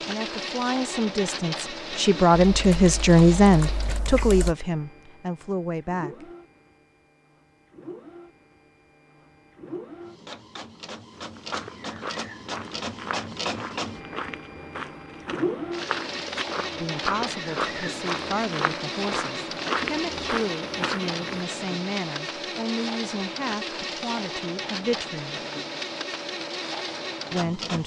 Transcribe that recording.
And after flying some distance, she brought him to his journey's end, took leave of him, and flew away back. Being impossible to proceed farther with the horses, Kemet glue was made in the same manner, only using half the quantity of vitriol. Went and